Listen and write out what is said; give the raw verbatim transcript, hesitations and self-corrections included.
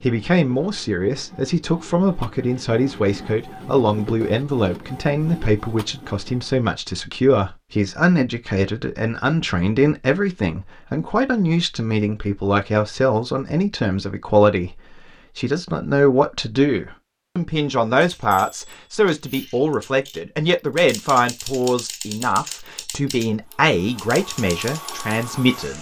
He became more serious as he took from a pocket inside his waistcoat a long blue envelope containing the paper which had cost him so much to secure. He is uneducated and untrained in everything, and quite unused to meeting people like ourselves on any terms of equality. She does not know what to do. Impinge on those parts so as to be all reflected, and yet the red find pores enough to be in a great measure transmitted.